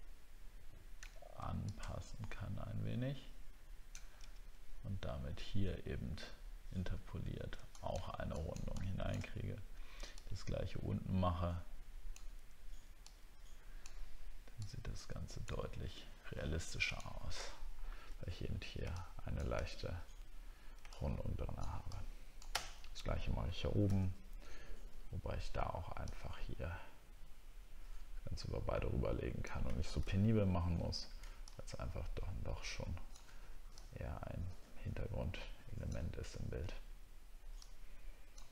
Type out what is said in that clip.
anpassen kann ein wenig und damit hier eben interpoliert auch eine Rundung hineinkriege. Das gleiche unten mache, dann sieht das Ganze deutlich realistischer aus, weil ich eben hier eine leichte Rundung drin habe. Das gleiche mache ich hier oben, wobei ich da auch einfach hier das Ganze über beide rüberlegen kann und nicht so penibel machen muss, weil es einfach doch schon eher ein Hintergrundelement ist im Bild.